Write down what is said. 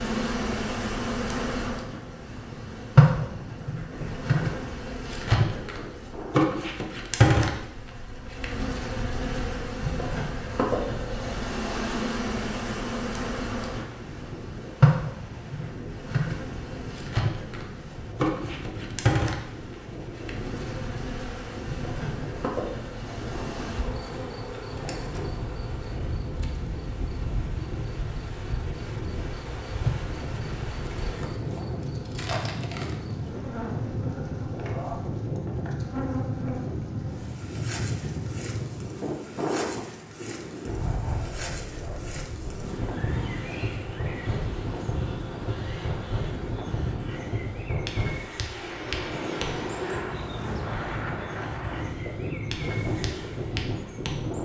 (no speech)